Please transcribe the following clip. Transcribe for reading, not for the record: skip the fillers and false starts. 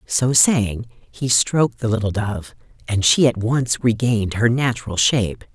So saying, he stroked the little dove, and she at once regained her natural shape.